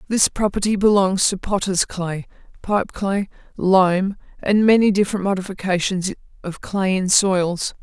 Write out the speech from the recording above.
This property belongs to potter's clay, pipe clay, loam, and many different modifications of clay in soils.